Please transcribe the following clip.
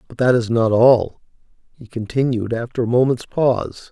But that is not all. He continued after a moment's pause.